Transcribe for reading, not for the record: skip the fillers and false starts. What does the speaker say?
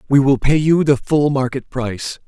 We will pay you the full market price.